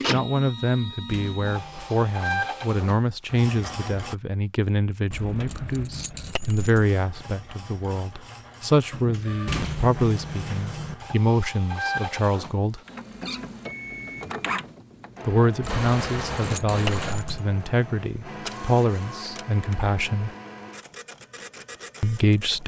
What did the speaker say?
Not one of them could be aware beforehand what enormous changes the death of any given individual may produce in the very aspect of the world. Such were the, properly speaking, emotions of Charles Gould. The words it pronounces have the value of acts of integrity, tolerance, and compassion. Engaged